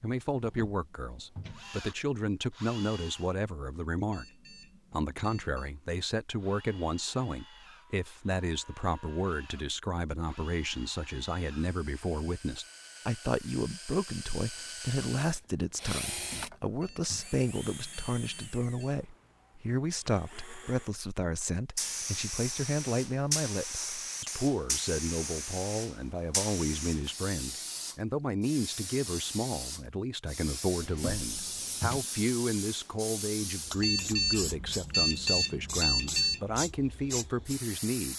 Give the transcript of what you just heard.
You may fold up your work, girls." But the children took no notice whatever of the remark. On the contrary, they set to work at once sewing, if that is the proper word to describe an operation such as I had never before witnessed. "I thought you a broken toy that had lasted its time, a worthless spangle that was tarnished and thrown away." Here we stopped, breathless with our assent, and she placed her hand lightly on my lips. "Poor," said noble Paul, "and I have always been his friend. And though my means to give are small, at least I can afford to lend. How few in this cold age of greed do good except on selfish grounds, but I can feel for Peter's need,